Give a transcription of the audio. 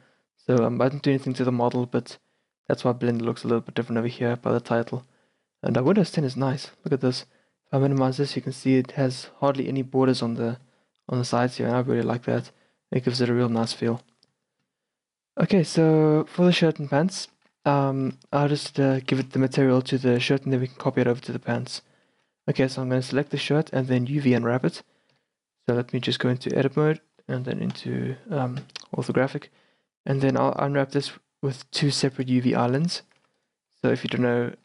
So I didn't do anything to the model, but that's why Blender looks a little bit different over here by the title. And Windows 10 is nice. Look at this. If I minimize this, you can see it has hardly any borders on the sides here, and I really like that. It gives it a real nice feel. Okay, so for the shirt and pants, I'll just give it the material to the shirt, and then we can copy it over to the pants. Okay, so I'm going to select the shirt and then UV unwrap it. So let me just go into edit mode and then into orthographic, and then I'll unwrap this with 2 separate UV islands. So if you don't know